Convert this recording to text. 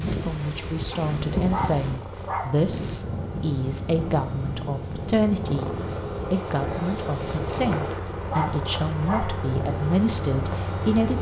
from which we started in saying this is a government of fraternity, a government of consent, and it shall not be administered in a